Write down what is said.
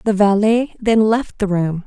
The valet then left the room.